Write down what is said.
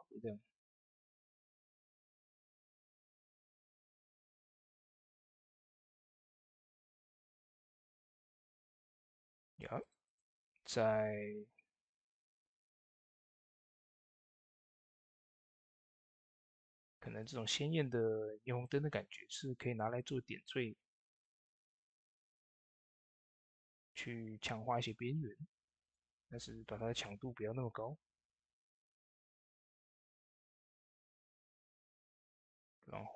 Cuidado. Ja,可能这种鲜艳的霓虹灯的感觉是可以拿来做点缀，去强化一些边缘，但是把它的强度不要那么高。然后